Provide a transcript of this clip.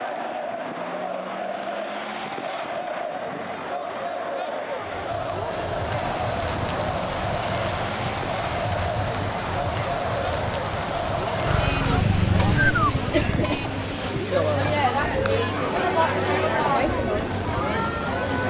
(no speech)